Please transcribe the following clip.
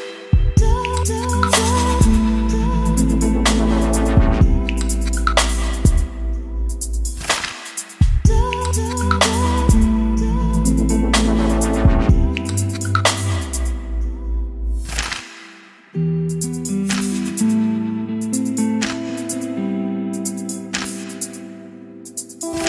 (no speech)